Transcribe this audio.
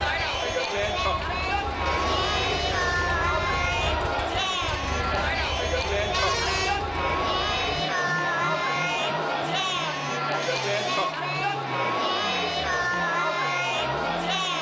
(no speech)